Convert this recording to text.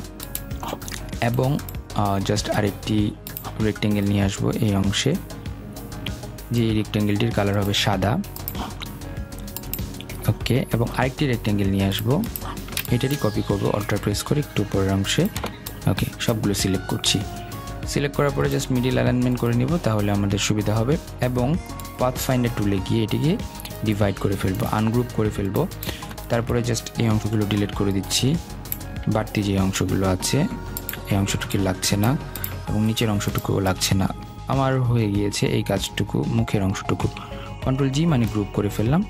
এবং জাস্ট আরেকটি রেক্টেঙ্গেল নিয়ে আসবো এই অংশে, যে রেক্টেঙ্গেলটির কালার হবে সাদা। ওকে, এবং আরেকটি রেক্টেঙ্গেল নিয়ে আসবো, এটারই কপি করবো, অল্টার প্রেস করে একটু উপরের অংশে। ওকে, সবগুলো সিলেক্ট করছি। সিলেক্ট করার পরে জাস্ট মিডিল অ্যালাইনমেন্ট করে নিব, তাহলে আমাদের সুবিধা হবে। এবং পাথফাইন্ডার টুলে গিয়ে এটিকে ডিভাইড করে ফেলবো, আনগ্রুপ করে ফেলবো। তারপরে জাস্ট এই অংশগুলো ডিলিট করে দিচ্ছি, বাড়তি যে অংশগুলো আছে এই অংশটুকু লাগছে না এবং নিচের অংশটুকুও লাগছে না। আমার হয়ে গিয়েছে এই কাজটুকু, মুখের অংশটুকু। কন্ট্রোল জি মানে গ্রুপ করে ফেললাম।